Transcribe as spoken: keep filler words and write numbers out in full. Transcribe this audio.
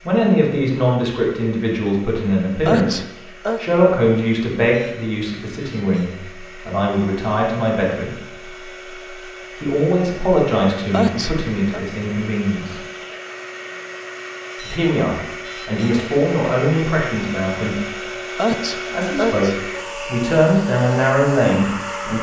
When any of these nondescript individuals put in an appearance, uh, uh, Sherlock Holmes used to beg for the use of the sitting room, and I would retire to my bedroom. He always apologised to me uh, for putting me to this inconvenience. But here we are, and you must form your own impressions about him. Uh, As he spoke, we turned down a narrow lane